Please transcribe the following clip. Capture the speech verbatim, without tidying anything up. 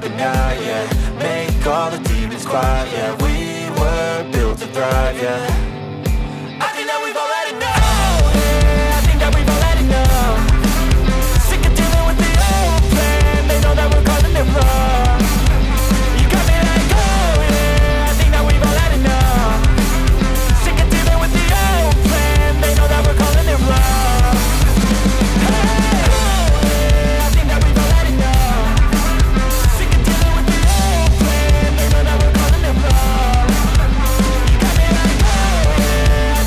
at night, yeah. Make all the demons quiet, yeah. We were built to thrive, yeah. I think that we've all had enough, yeah. I think that we've all had enough. Sick of dealing with the old plan. They know that we're calling it wrong. You got me like, oh yeah. I think that we've all had enough. Sick of dealing with the old plan. They know that we're calling it wrong. Hey, oh yeah. I think that we've all had enough. Sick of dealing with the old plan. They know that we're calling it wrong.